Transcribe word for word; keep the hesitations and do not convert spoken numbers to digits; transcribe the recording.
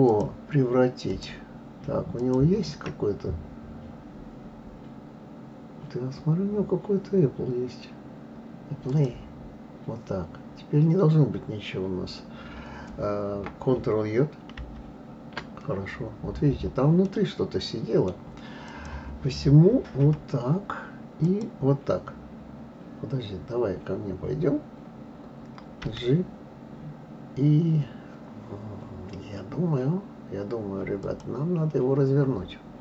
превратить. Так, у него есть какой-то... Я смотрю, у него какой-то Apple есть. Apple. Вот так. Теперь не должно быть ничего у нас. Ctrl-J. Хорошо. Вот видите, там внутри что-то сидело. Посему вот так и вот так. Подожди, давай ко мне пойдем. G. И я думаю, я думаю, ребят, нам надо его развернуть.